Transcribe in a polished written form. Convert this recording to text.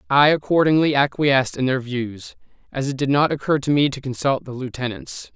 I accordingly acquiesced in their views, as it did not occur to me to consult the lieutenants.